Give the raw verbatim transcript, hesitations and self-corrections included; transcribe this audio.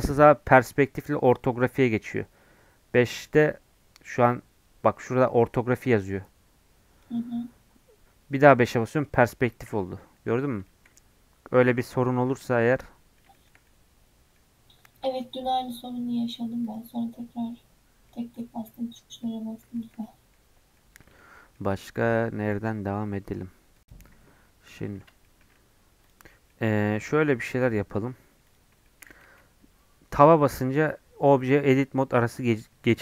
da perspektifli ortografiye geçiyor. beşte şu an bak şurada ortografi yazıyor. Hı hı. Bir daha beşe basıyorum, perspektif oldu. Gördün mü? Öyle bir sorun olursa eğer. Evet, dün aynı sorunu yaşadım ben. Sonra tekrar tek tek bastım, tuşlara bastım. Başka nereden devam edelim? Şimdi ee, şöyle bir şeyler yapalım. Tava basınca obje edit mod arası geç